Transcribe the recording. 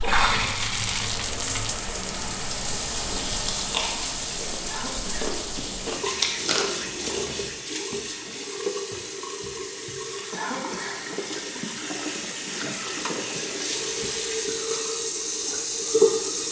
(no speech)